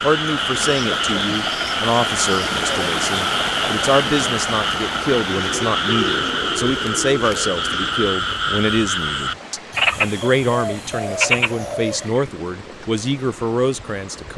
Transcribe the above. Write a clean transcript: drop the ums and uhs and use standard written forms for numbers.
Pardon me for saying it to you, an officer, Mr. Mason, but it's our business not to get killed when it's not needed, so we can save ourselves to be killed when it is needed. And the great army, turning a sanguine face northward, was eager for Rosecrans to come.